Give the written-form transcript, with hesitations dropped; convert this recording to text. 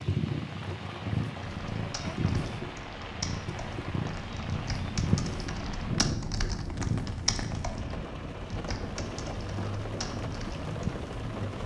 (no speech)